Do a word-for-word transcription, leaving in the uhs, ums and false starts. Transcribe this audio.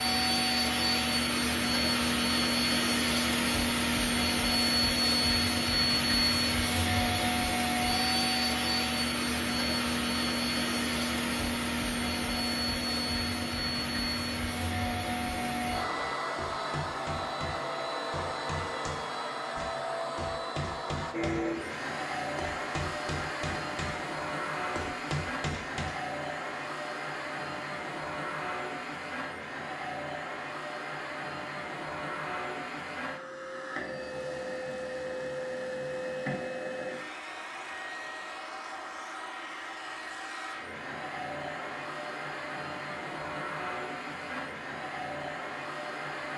(no speech)